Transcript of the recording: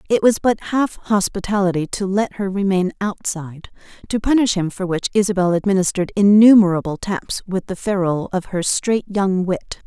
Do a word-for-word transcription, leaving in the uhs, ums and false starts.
It was but half hospitality to let her remain outside, to punish him for which Isabel administered innumerable taps with the ferule of her straight young wit.